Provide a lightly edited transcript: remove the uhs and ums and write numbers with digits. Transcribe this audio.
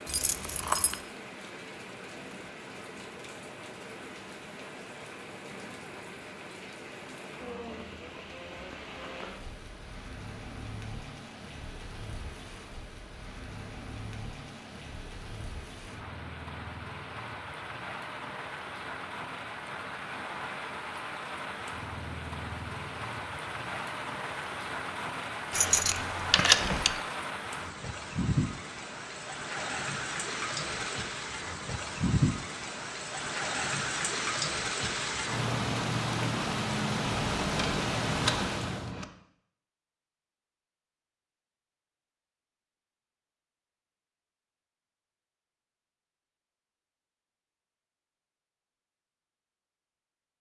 (no speech)